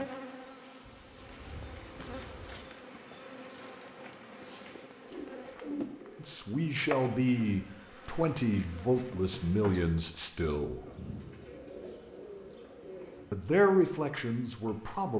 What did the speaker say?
We shall be 20 voteless millions still. But their reflections were probably